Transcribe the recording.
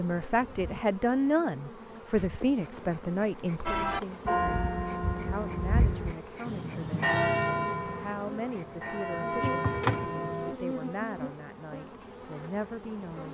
As a matter of fact, it had done none, for the Phoenix spent the night in putting things together. Management accounted for this. How many of the theater officials stayed that they were mad on that night will never be known.